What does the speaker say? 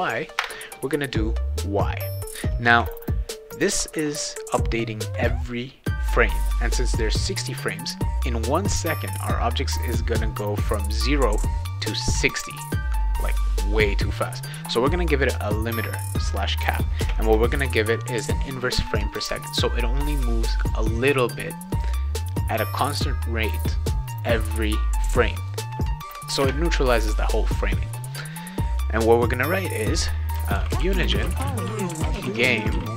y, we're going to do y. Now, this is updating every frame, and since there's 60 frames, in 1 second our objects is going to go from 0 to 60, like way too fast. So we're going to give it a limiter / cap, and what we're going to give it is an inverse frame per second, so it only moves a little bit at a constant rate every frame, so it neutralizes the whole framing. And what we're going to write is Unigine game